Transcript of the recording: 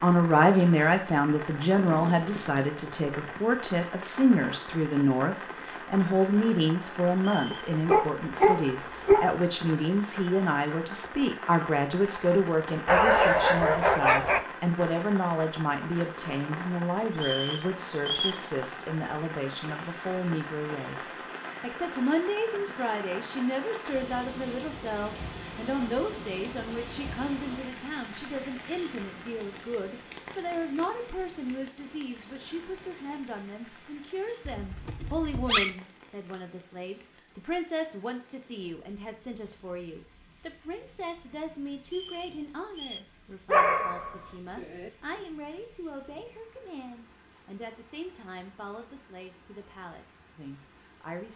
On arriving there I found that the general had decided to take a quartet of singers through the north and hold meetings for a month in important cities, at which meetings he and I were to speak. Our graduates go to work in every section of the South, and whatever knowledge might be obtained in the library would serve to assist in the elevation of the whole Negro race. Except Mondays and Fridays, she never stirs out of her little cell, and on those days on which she comes into the town she does an infinite deal of good, for there is not a person who is diseased but she puts her hand on them and cures them. "Holy woman," said one of the slaves, "the princess wants to see you, and has sent us for you." "The princess does me too great an honor," replied the false Fatima. "I am ready to obey her command." And at the same time followed the slaves to the palace. I